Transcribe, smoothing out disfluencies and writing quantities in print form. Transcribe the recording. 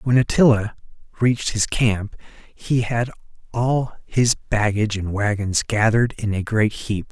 When Attila reached his camp, he had all his baggage and wagons gathered in a great heap.